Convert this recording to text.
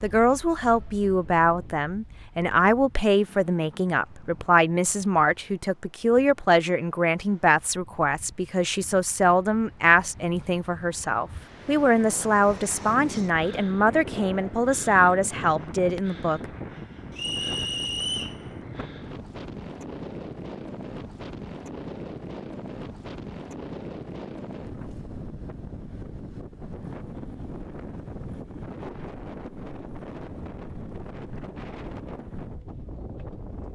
The girls will help you about them, and I will pay for the making up," replied Mrs. March, who took peculiar pleasure in granting Beth's requests because she so seldom asked anything for herself. "We were in the Slough of Despond tonight, and Mother came and pulled us out as Help did in the book.